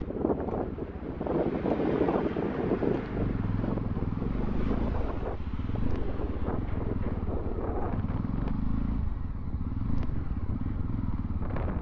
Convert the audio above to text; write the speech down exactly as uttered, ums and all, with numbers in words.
(no speech)